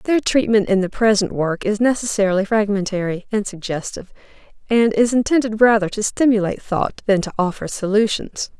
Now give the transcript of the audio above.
Their treatment in the present work is necessarily fragmentary and suggestive, and is intended rather to stimulate thought than to offer solutions.